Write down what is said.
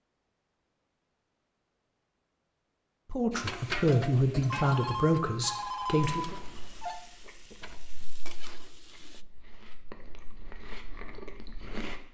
Portrait of her who had been found at the broker's came to the...